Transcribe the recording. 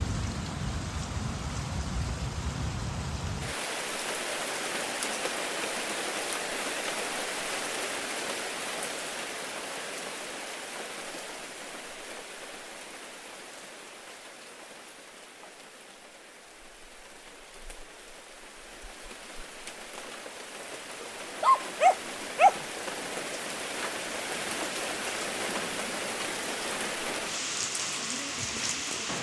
(no speech)